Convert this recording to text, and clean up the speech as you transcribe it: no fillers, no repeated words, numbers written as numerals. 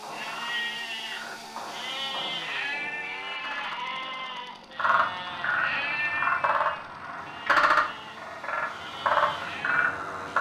(no speech)